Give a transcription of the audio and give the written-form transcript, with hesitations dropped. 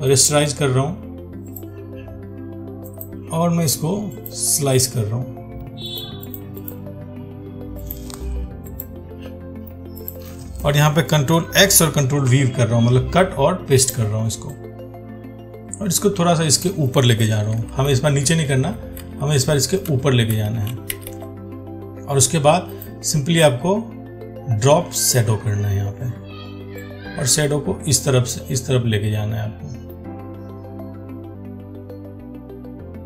Rasterise कर रहा हूँ और मैं इसको स्लाइस कर रहा हूँ। और यहाँ पे कंट्रोल X और कंट्रोल V कर रहा हूँ, मतलब कट और पेस्ट कर रहा हूँ इसको। और इसको थोड़ा सा इसके ऊपर लेके जा रहा हूँ। हमें इस बार नीचे नहीं करना, हमें इस बार इसके ऊपर लेके जाना है। और उसके बाद सिंपली आपको ड्रॉप शैडो करना है यहाँ पे, और शैडो को इस तरफ से इस तरफ लेके जाना है आपको।